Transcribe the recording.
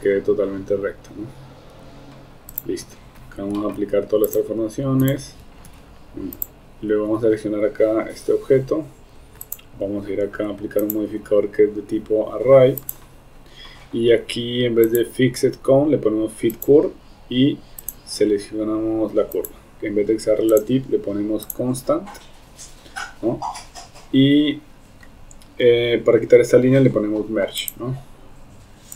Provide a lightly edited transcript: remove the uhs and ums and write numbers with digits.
quede totalmente recta, ¿no? Listo. Acá vamos a aplicar todas las transformaciones. Luego vamos a seleccionar acá este objeto. Vamos a ir acá a aplicar un modificador que es de tipo array. Y aquí en vez de fixed con le ponemos fit curve y seleccionamos la curva. En vez de que sea relative le ponemos constant, ¿no? Y para quitar esta línea le ponemos merge, ¿no?